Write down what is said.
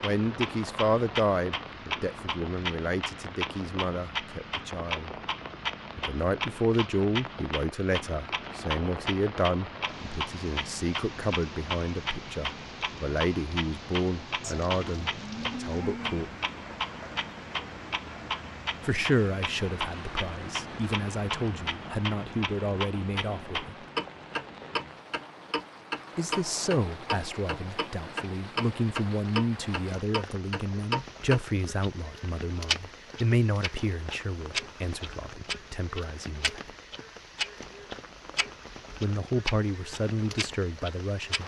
When Dickie's father died, the Deptford woman related to Dickie's mother kept the child. But the night before the duel, he wrote a letter saying what he had done and put it in a secret cupboard behind a picture of a lady who was born in Arden, Talbot Court. For sure I should have had the prize, even as I told you, had not Hubert already made off with it. "Is this so?" asked Robin, doubtfully, looking from one to the other of the Lincoln men. "Geoffrey is outlawed, mother mine. It may not appear in Sherwood," answered Robin, temporizing with it. When the whole party were suddenly disturbed by the rush of a